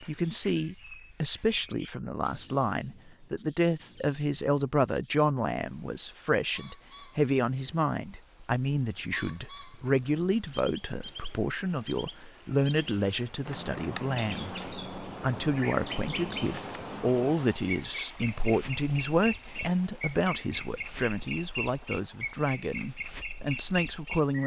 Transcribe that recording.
You can see, especially from the last line, that the death of his elder brother, John Lamb, was fresh and heavy on his mind. I mean that you should regularly devote a proportion of your learned leisure to the study of Lamb, until you are acquainted with all that is important in his work and about his work. Extremities were like those of a dragon, and snakes were coiling